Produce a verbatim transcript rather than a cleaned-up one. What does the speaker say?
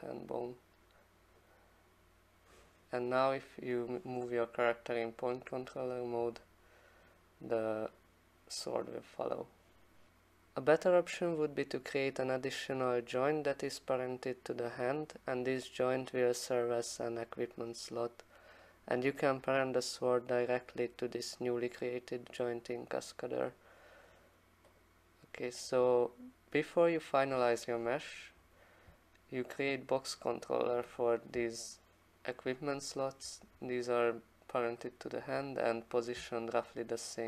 and boom. And now if you move your character in point controller mode, the sword will follow. A better option would be to create an additional joint that is parented to the hand, and this joint will serve as an equipment slot. And you can parent the sword directly to this newly created joint in Cascadeur. Okay, so before you finalize your mesh, you create box controller for these equipment slots. These are parented to the hand and positioned roughly the same.